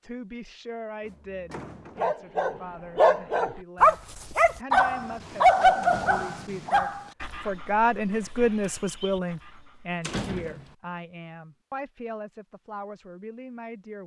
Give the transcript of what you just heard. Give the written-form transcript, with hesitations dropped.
To be sure I did, answered her father with a happy laugh. And I must have told you, sweetheart, for God in his goodness was willing, and here I am. I feel as if the flowers were really my dear